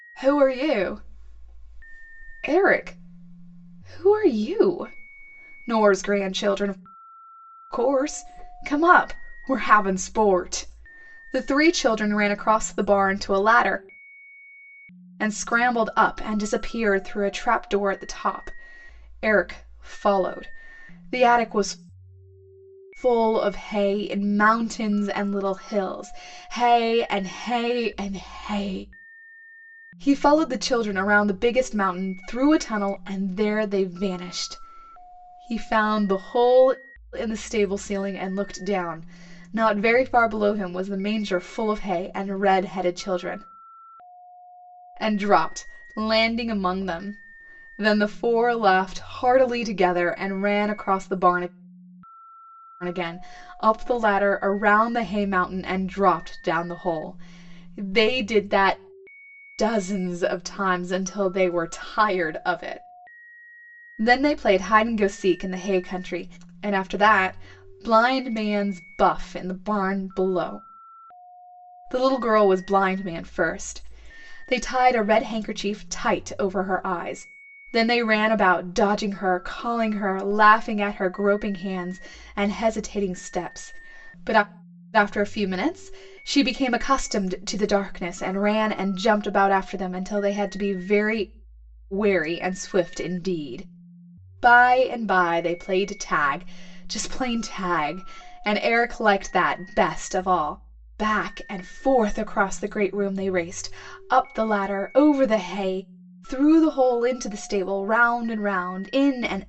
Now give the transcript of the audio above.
Who are you?" "Eric, who are you?" "Nora's grandchildren, of course. Come up. We're having sport." The three children ran across the barn to a ladder and scrambled up and disappeared through a trap door at the top. Eric followed. The attic was full of hay in mountains and little hills. Hay and hay and hay. He followed the children around the biggest mountain, through a tunnel, and there they vanished. He found the hole in the stable ceiling and looked down. Not very far below him was the manger full of hay and red-headed children, and dropped, landing among them. Then the four laughed heartily together and ran across the barn again, up the ladder, around the hay mountain, and dropped down the hole. They did that dozens of times until they were tired of it. Then they played hide-and-go-seek in the hay country, and after that, blind man's buff in the barn below. The little girl was blind man first. They tied a red handkerchief tight over her eyes. Then they ran about, dodging her, calling her, laughing at her groping hands and hesitating steps. But after a few minutes, she became accustomed to the darkness and ran and jumped about after them until they had to be very wary and swift indeed. By and by they played tag, just plain tag, and Eric liked that best of all. Back and forth across the great room they raced, up the ladder, over the hay, through the hole into the stable, round and round, in and